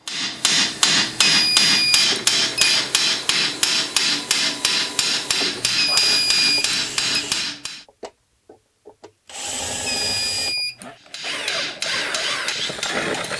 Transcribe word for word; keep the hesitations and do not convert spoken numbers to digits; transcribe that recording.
(no speech)